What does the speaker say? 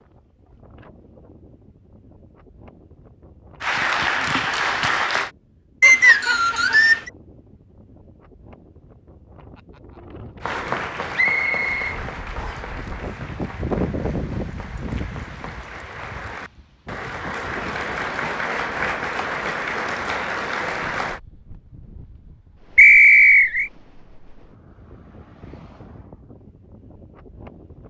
(no speech)